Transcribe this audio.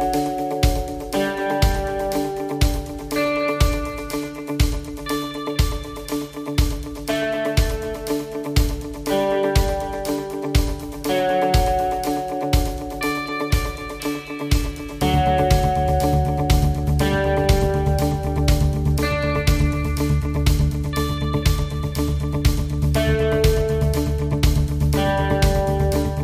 (no speech)